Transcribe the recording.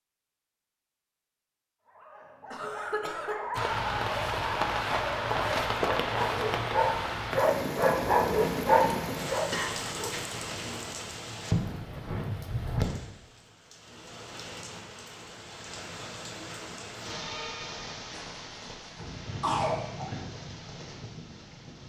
(no speech)